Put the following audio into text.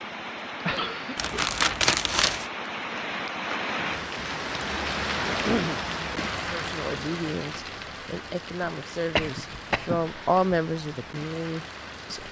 Social obedience and economic service from all members of the community.